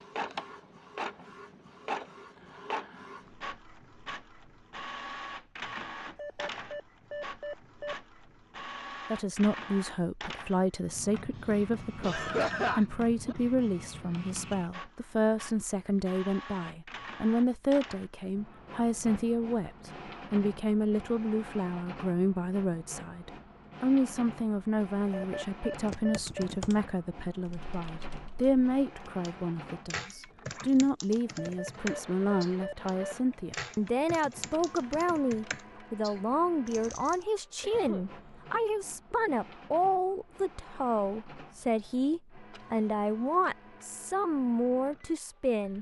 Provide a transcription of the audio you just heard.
Let us not lose hope, but fly to the sacred grave of the prophet and pray to be released from his spell. The first and second day went by, and when the third day came, Hyacinthia wept and became a little blue flower growing by the roadside. Only something of no value which I picked up in a street of Mecca, the peddler replied. Dear mate, cried one of the doves, do not leave me as Prince Milan left Hyacinthia. Then out spoke a brownie, with a long beard on his chin. I have spun up all the tow, said he, and I want some more to spin.